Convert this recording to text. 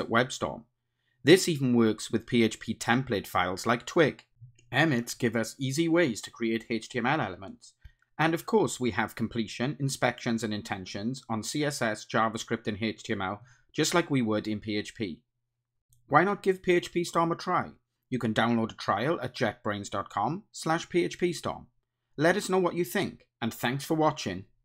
WebStorm. This even works with PHP template files like Twig. Emits give us easy ways to create HTML elements. And of course, we have completion, inspections, and intentions on CSS, JavaScript, and HTML, just like we would in PHP. Why not give PHP Storm a try? You can download a trial at jetbrains.com/phpstorm. Let us know what you think, and thanks for watching.